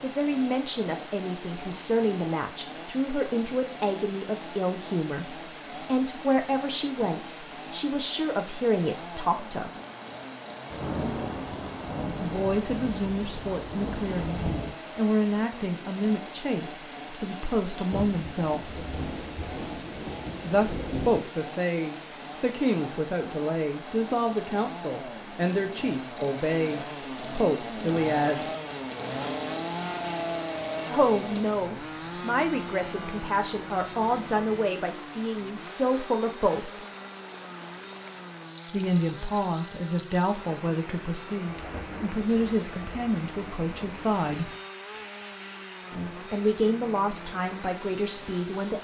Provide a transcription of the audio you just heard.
The very mention of anything concerning the match threw her into an agony of ill humour, and wherever she went, she was sure of hearing it talked of. The boys had resumed their sports in the clearing, and were enacting a mimic chase for the post among themselves. Thus spoke the sage: "The kings without delay Dissolve the council, and their chief obey." Pope's Iliad. Oh no, my regret and compassion are all done away by seeing you so full of both. The Indian paused, as if doubtful whether to proceed, and permitted his companion to approach his side, and regained the lost time by greater speed when the